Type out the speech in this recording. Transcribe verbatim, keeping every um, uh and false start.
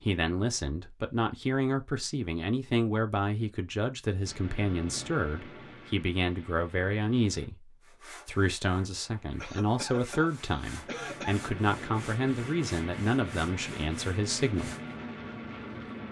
He then listened, but not hearing or perceiving anything whereby he could judge that his companion stirred, he began to grow very uneasy, threw stones a second, and also a third time, and could not comprehend the reason that none of them should answer his signal.